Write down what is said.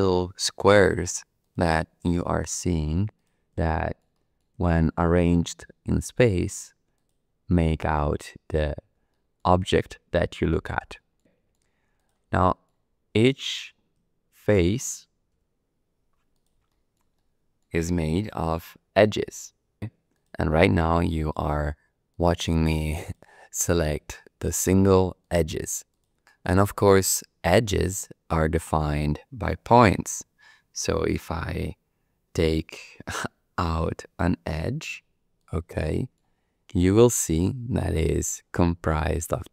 little squares that you are seeing that when arranged in space make out the object that you look at. Now each face is made of edges, and right now you are watching me select the single edges. And of course edges are defined by points. So if I take out an edge, okay, you will see that it is comprised of